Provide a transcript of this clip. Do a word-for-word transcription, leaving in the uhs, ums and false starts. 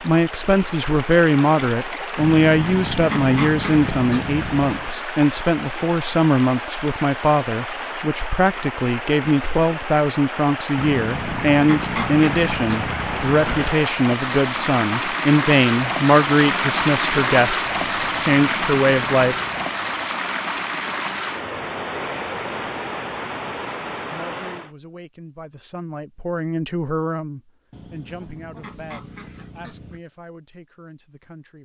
My expenses were very moderate, only I used up my year's income in eight months and spent the four summer months with my father, which practically gave me twelve thousand francs a year and, in addition, the reputation of a good son. In vain, Marguerite dismissed her guests, changed her way of life. Marguerite was awakened by the sunlight pouring into her room, and jumping out of bed, asked me if I would take her into the country